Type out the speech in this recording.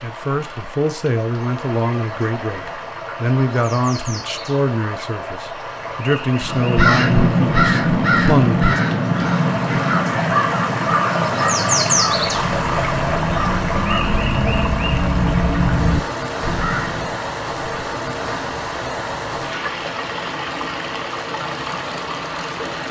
At first, with full sail, we went along at a great rate. Then we got on to an extraordinary surface, the drifting snow lying in heaps, flung against it.